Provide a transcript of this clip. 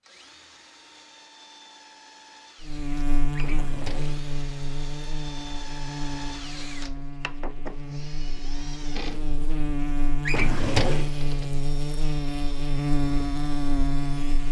(no speech)